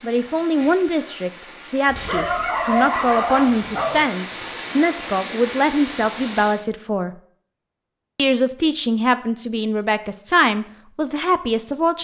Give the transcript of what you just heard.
But if only one district, Sviatskis, could not call upon him to stand, Snetkov would let himself be balloted for. Years of teaching happened to be in Rebecca's time, was the happiest of all